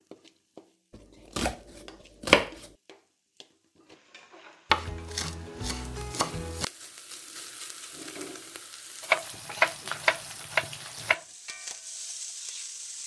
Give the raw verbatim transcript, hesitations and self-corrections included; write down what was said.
(no speech)